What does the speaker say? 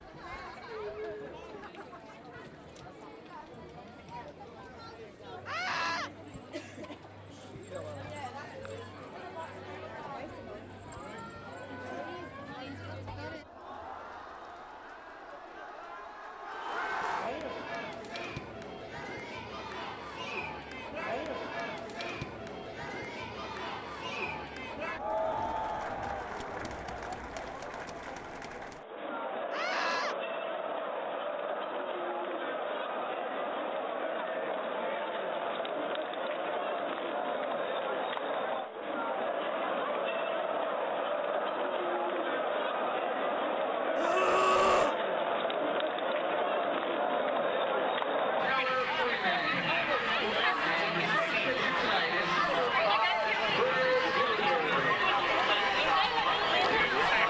(no speech)